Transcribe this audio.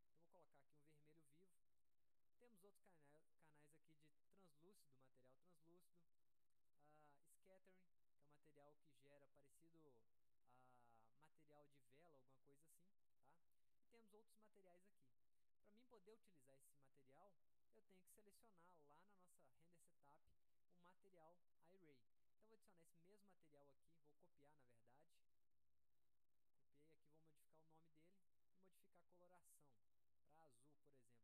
Eu vou colocar aqui um vermelho vivo. Temos outros canais aqui de translúcido, material translúcido. Scattering, que é um material que gera parecido a material de vela, alguma coisa assim, tá? E temos outros materiais aqui. Para mim poder utilizar esse material, eu tenho que selecionar lá na nossa Render Setup o material Array. Então vou adicionar esse mesmo material aqui, vou copiar na verdade. Copiei aqui, vou modificar o nome dele e modificar a coloração para azul, por exemplo.